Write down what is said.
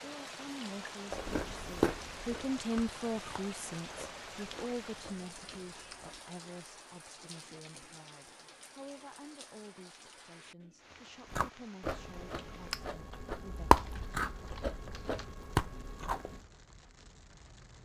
There are some metals which say who contend for few cents with all the tenacity of avarice, obstinacy and pride. However, under all these fixations, the shopkeeper must show a constant